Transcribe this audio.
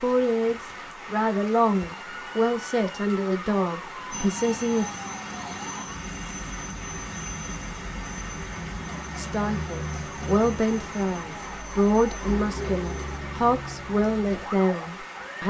foreheads rather long, well set under the dog, possessing a stifle, well bent thighs, broad and muscular, hocks well let down.